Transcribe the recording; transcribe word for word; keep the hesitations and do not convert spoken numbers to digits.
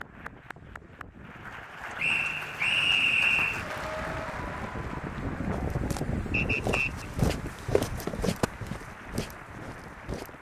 (no speech)